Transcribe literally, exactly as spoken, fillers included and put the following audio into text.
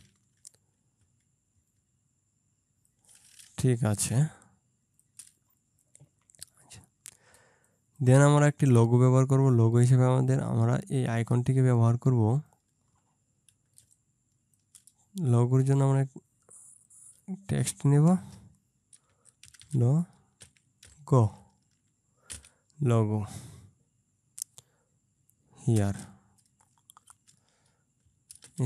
ঠিক আছে, দেন আমরা একটি লোগো ব্যবহার করব। লোগো হিসেবে আমাদের আমরা এই আইকনটিকে ব্যবহার করব। লোগোর জন্য আমরা টেক্সট নেব, লোগো লোগো হিয়ার